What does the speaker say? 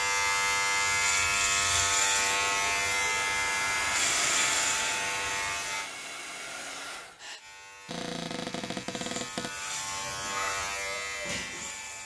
(no speech)